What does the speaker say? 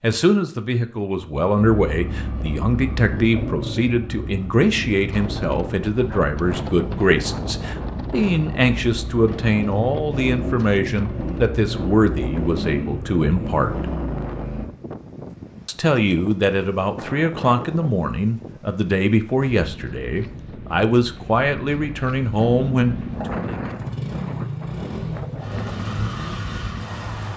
As soon as the vehicle was well under way the young detective proceeded to ingratiate himself into the driver's good graces, being anxious to obtain all the information that this worthy was able to impart. I must tell you that at about 3 o'clock in the morning of the day before yesterday I was quietly returning home when